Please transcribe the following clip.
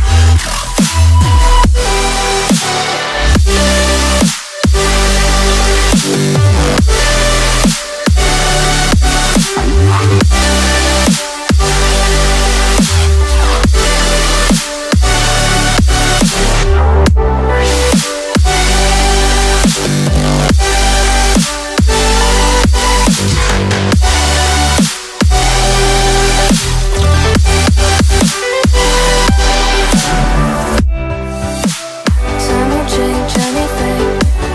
(no speech)